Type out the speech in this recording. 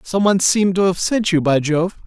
Someone seemed to have sent you, by Jove.